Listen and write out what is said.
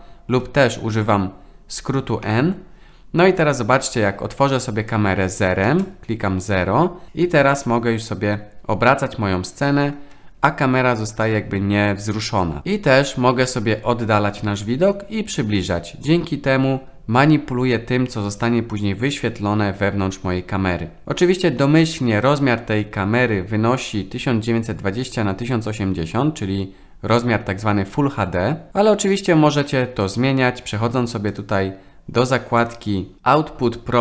lub też używam skrótu N. No i teraz zobaczcie, jak otworzę sobie kamerę zerem, klikam 0 i teraz mogę już sobie obracać moją scenę, a kamera zostaje jakby niewzruszona. I też mogę sobie oddalać nasz widok i przybliżać. Dzięki temu manipuluję tym, co zostanie później wyświetlone wewnątrz mojej kamery. Oczywiście domyślnie rozmiar tej kamery wynosi 1920 na 1080, czyli rozmiar tak zwany Full HD, ale oczywiście możecie to zmieniać, przechodząc sobie tutaj do zakładki Output Pro